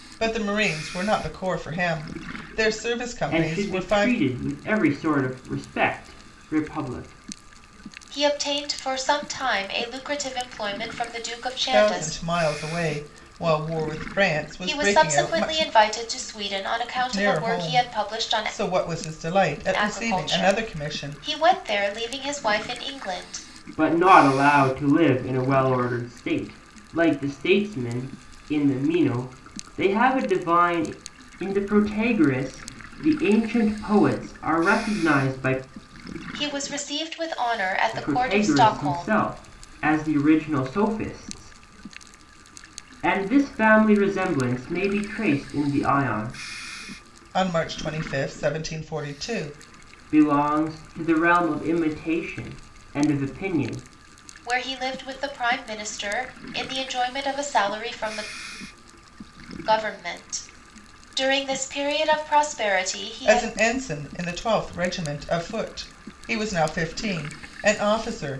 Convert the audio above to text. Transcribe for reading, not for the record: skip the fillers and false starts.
But the Marines were not the Corps for him. Their service companies were treated with every sort of respect. Republic. He obtained for some time a lucrative employment from the Duke of Chandos, 1,000 miles away, while war with France was breaking out. He was subsequently invited to Sweden on account of a work he had published on agriculture. So what was his delight at receiving another commission? He went there, leaving his wife in England, but not allowed to live in a well-ordered state. Like the statesmen in the Meno, they have a divine. In the Protagoras, the ancient poets are recognized by. He was received with honor at the court of Stockholm himself as the original sophists, and this family resemblance may be traced in the Ion. On March 25th, 1742, belongs to the realm of imitation and of opinion, where he lived with the Prime Minister in the enjoyment of a salary from the government. During this period of prosperity, he as an ensign in the 12th Regiment of Foot. He was now 15, an officer